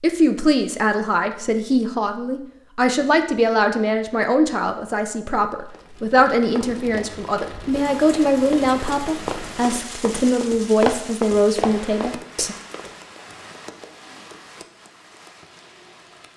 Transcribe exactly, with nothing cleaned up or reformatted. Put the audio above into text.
"If you please, Adelheid," said he haughtily, "I should like to be allowed to manage my own child as I see proper, without any interference from others." "May I go to my room now, Papa?" asked the timid little voice as they rose from the table.